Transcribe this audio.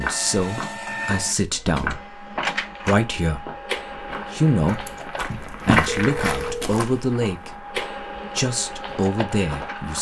So I sit down, right here, and look out over the lake. Just over there, you